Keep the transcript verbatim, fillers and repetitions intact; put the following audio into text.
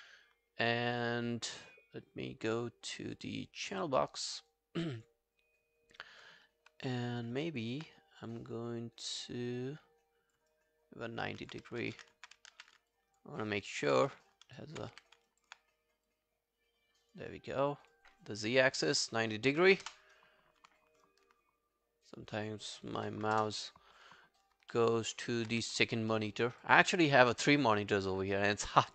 And let me go to the channel box. And maybe I'm going to have a ninety degree. I want to make sure it has a, there we go, the z-axis, ninety degree. Sometimes my mouse goes to the second monitor. I actually have a three monitors over here, and it's hard